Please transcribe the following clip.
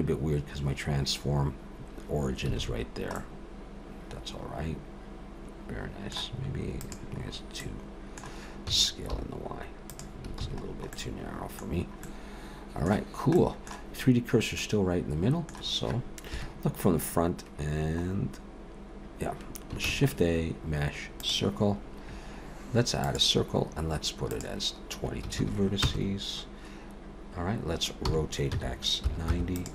a bit weird because my transform origin is right there. That's all right. Very nice. Maybe it's too scale in the Y. It's a little bit too narrow for me. All right, cool. 3D cursor still right in the middle. So look from the front and yeah, Shift A, mesh, circle. Let's add a circle and let's put it as 22 vertices. All right, let's rotate X 90.